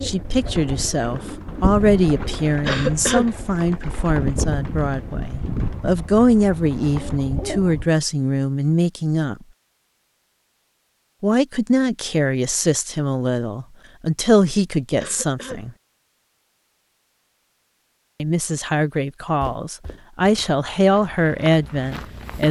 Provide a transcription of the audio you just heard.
She pictured herself already appearing in some fine performance on Broadway, of going every evening to her dressing room and making up. Why could not Carrie assist him a little until he could get something? Mrs. Hargrave calls. I shall hail her advent